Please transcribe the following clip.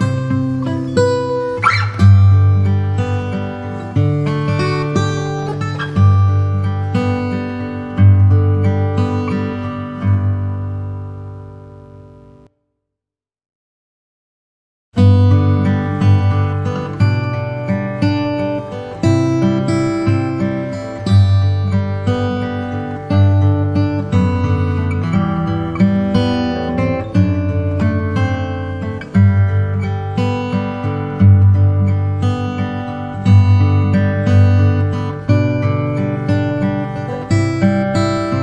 (no speech)